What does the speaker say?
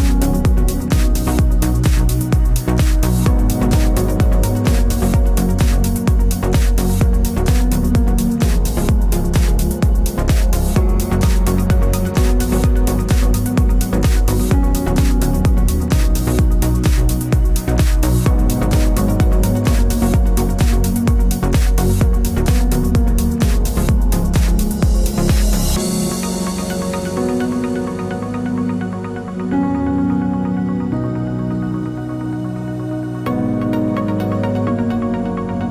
(no speech)